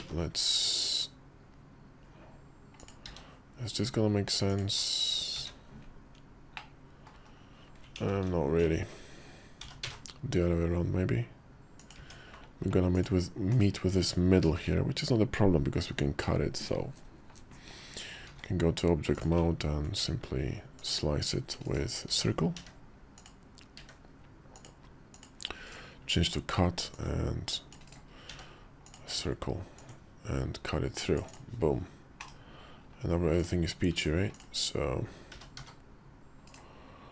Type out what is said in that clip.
Is this gonna make sense? Not really. The other way around, maybe. We're gonna meet with this middle here, which is not a problem because we can cut it. So we can go to object mode and simply slice it with circle. Change to cut and circle and cut it through. Boom. And now everything is peachy, right? So